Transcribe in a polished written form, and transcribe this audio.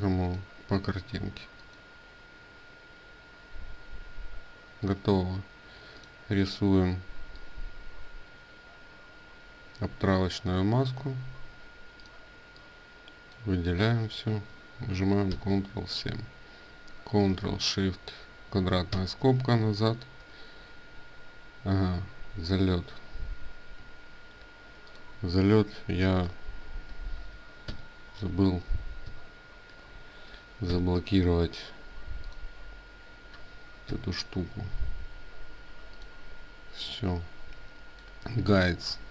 по картинке. Готово. Рисуем обтравочную маску. Выделяем все. Нажимаем Ctrl+7. Ctrl+Shift, квадратная скобка назад. Ага, залет. Залет я забыл заблокировать эту штуку. Все. Guides.